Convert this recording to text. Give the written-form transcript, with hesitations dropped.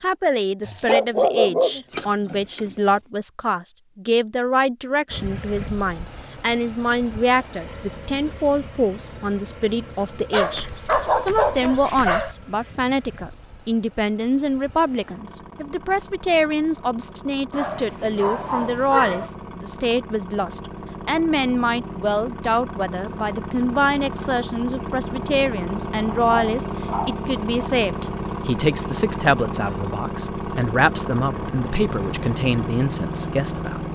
Happily, the spirit of the age on which his lot was cast gave the right direction to his mind, and his mind reacted with tenfold force on the spirit of the age. Some of them were honest but fanatical, independents and republicans. If the Presbyterians obstinately stood aloof from the Royalists, the state was lost, and men might well doubt whether, by the combined exertions of Presbyterians and Royalists, it could be saved. He takes the 6 tablets out of the box and wraps them up in the paper which contained the incense guessed about.